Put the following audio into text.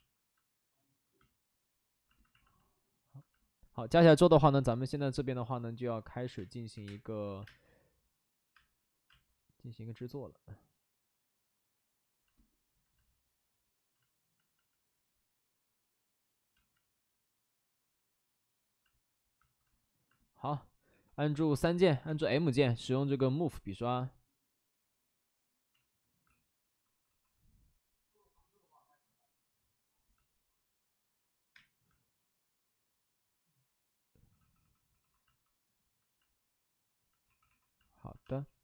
好，加起来之后的话呢，咱们现在这边的话呢，就要开始进行一个制作了。好，按住3键，按住 M 键，使用这个 Move 笔刷。好的，